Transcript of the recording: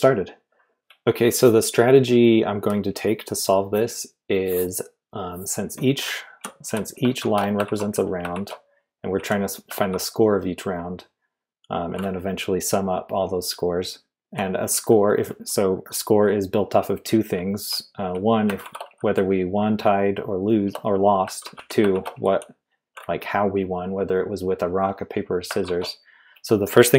started. Okay, so the strategy I'm going to take to solve this is since each line represents a round, and we're trying to find the score of each round, and then eventually sum up all those scores. And a score, a score is built off of two things. One, whether we won, tied, or lost. Two, how we won, whether it was with a rock, a paper, or scissors. So the first thing